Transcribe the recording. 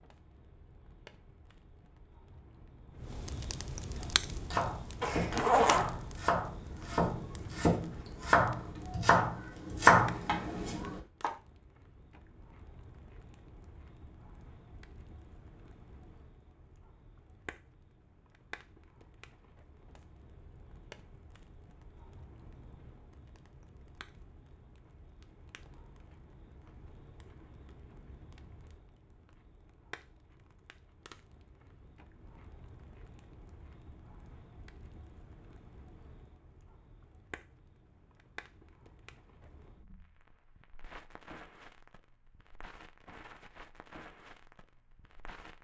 (no speech)